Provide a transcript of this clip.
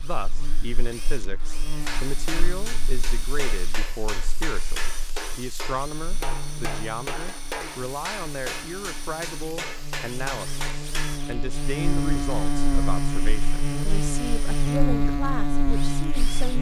Thus, even in physics, the material is degraded before the spiritual. The astronomer, the geometer, rely on their irrefragable analysis and disdain the results of observation. Receive a thrilling class which seems so